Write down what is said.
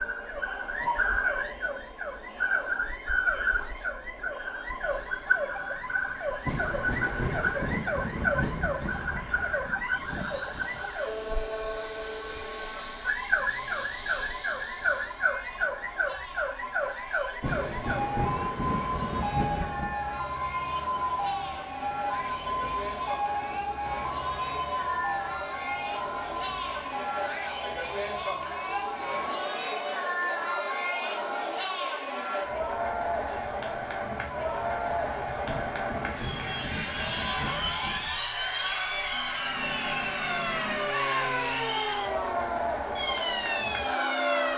(no speech)